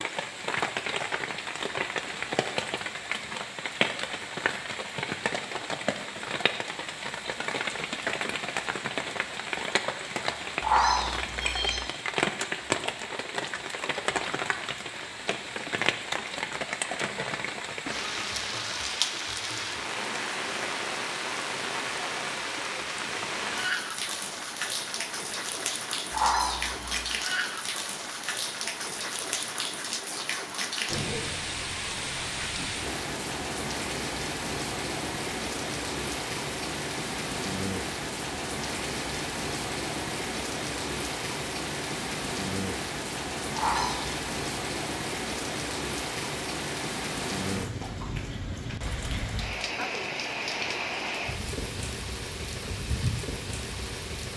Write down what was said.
(no speech)